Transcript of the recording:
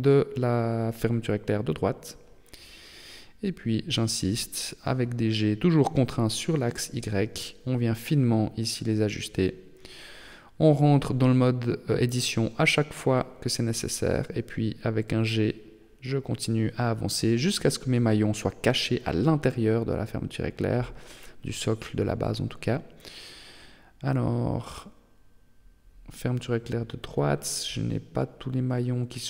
de la fermeture éclair de droite. Et puis j'insiste avec des G toujours contraints sur l'axe Y. On vient finement ici les ajuster. On rentre dans le mode édition à chaque fois que c'est nécessaire. Et puis avec un G, je continue à avancer jusqu'à ce que mes maillons soient cachés à l'intérieur de la fermeture éclair, du socle de la base en tout cas. Alors, fermeture éclair de droite, je n'ai pas tous les maillons qui